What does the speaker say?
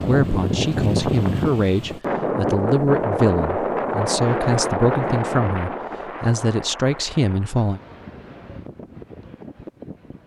whereupon she calls him in her rage a deliberate villain, and so casts the broken thing from her, as that it strikes him in falling.